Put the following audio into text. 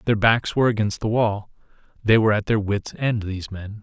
Their backs were against the wall. They were at their wits' end, these men.